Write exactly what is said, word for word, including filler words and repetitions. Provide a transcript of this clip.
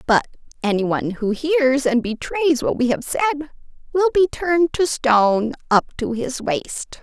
But anyone who hears and betrays what we have said will be turned to stone up to his waist."